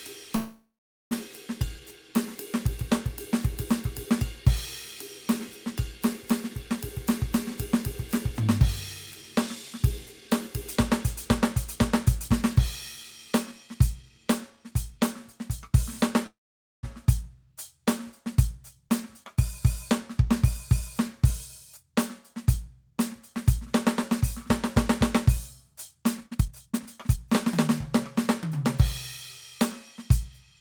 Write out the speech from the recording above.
(no speech)